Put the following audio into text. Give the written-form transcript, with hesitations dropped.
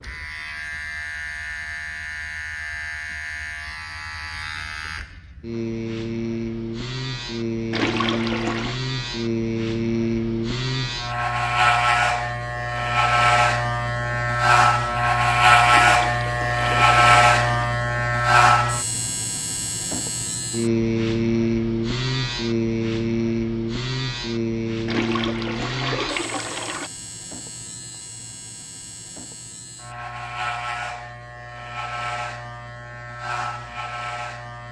(no speech)